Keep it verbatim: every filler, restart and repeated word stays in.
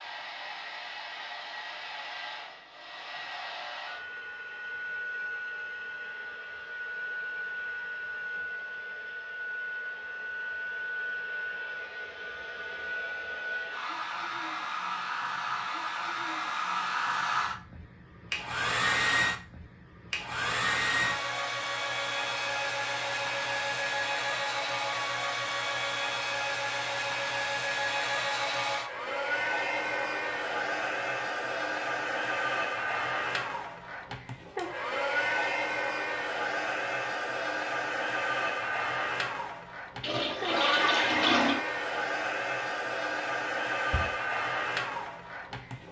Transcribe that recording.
(no speech)